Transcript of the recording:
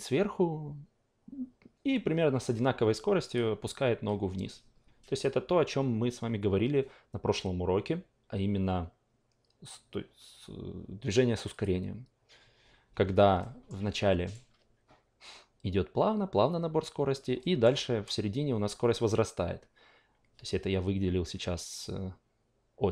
сверху и примерно с одинаковой скоростью опускает ногу вниз. То есть это то, о чем мы с вами говорили на прошлом уроке, а именно движение с ускорением. Когда в начале идет плавно набор скорости, и дальше в середине у нас скорость возрастает. То есть это я выделил сейчас